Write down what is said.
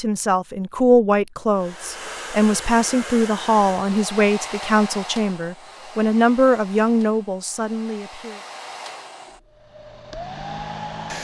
wrapped himself in cool white clothes and was passing through the hall on his way to the council chamber when a number of young nobles suddenly appeared.